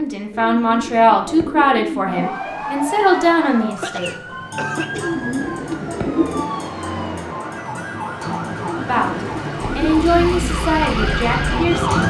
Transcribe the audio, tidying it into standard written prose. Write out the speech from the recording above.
Brandon found Montreal too crowded for him and settled down on the estate. About and enjoying the society of Jack Pearson.